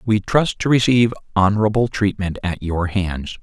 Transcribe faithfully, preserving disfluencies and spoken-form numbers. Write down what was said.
We trust to receive honorable treatment at your hands.